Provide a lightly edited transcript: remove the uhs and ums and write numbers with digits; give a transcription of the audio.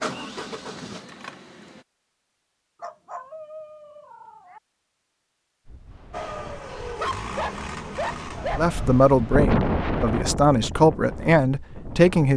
Left the muddled brain of the astonished culprit and, taking his